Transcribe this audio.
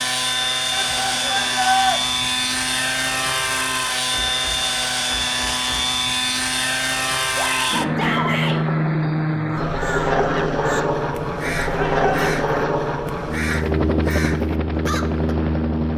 (no speech)